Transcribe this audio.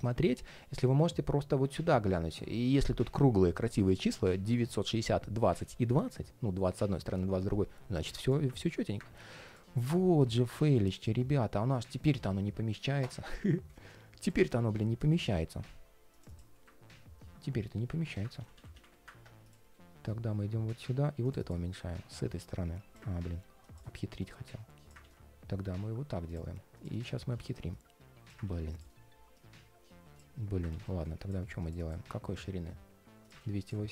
смотреть, если вы можете просто вот сюда глянуть. И если тут круглые красивые числа 960, 20 и 20, ну 20 с одной стороны, 20 с другой, значит все четенько. Вот же фейлище, ребята, у нас теперь-то оно не помещается. Теперь-то оно, блин, не помещается. Теперь-то не помещается. Тогда мы идем вот сюда и вот это уменьшаем с этой стороны. Блин, обхитрить хотел. Тогда мы вот так делаем. И сейчас мы обхитрим. Блин, ладно, тогда что мы делаем? Какой ширины? 280.